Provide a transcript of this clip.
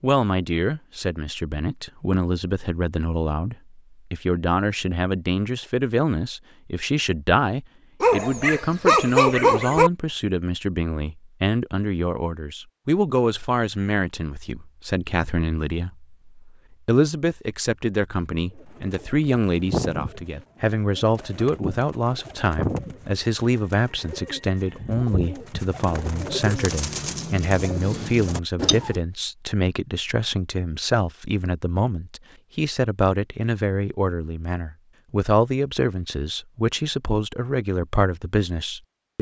"Well, my dear," said Mr. Bennet, when Elizabeth had read the note aloud, "if your daughter should have a dangerous fit of illness, if she should die, it would be a comfort to know that it was all in pursuit of Mr. Bingley, and under your orders." "We will go as far as Meryton with you," said Catherine and Lydia. Elizabeth accepted their company, and the three young ladies set off together, having resolved to do it without loss of time, as his leave of absence extended only to the following Saturday, and having no feelings of diffidence to make it distressing to himself even at the moment, he set about it in a very orderly manner, with all the observances which he supposed a regular part of the business.